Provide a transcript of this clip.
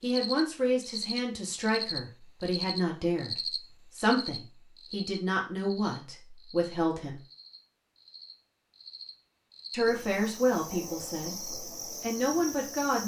He had once raised his hand to strike her, but he had not dared. Something, he did not know what, withheld him. Her affairs well, people said, and no one but God